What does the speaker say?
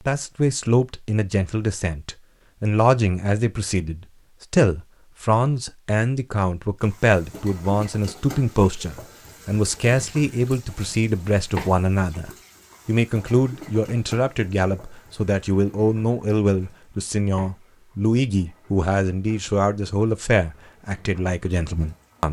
passageway sloped in a gentle descent, enlarging as they proceeded. Still, Franz and the Count were compelled to advance in a stooping posture, and were scarcely able to proceed abreast of one another. You may conclude your interrupted gallop so that you will owe no ill will to Signor Luigi, who has indeed throughout this whole affair acted like a gentleman.